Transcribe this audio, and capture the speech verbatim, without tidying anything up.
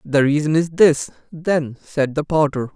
"The reason is this, then," said the potter.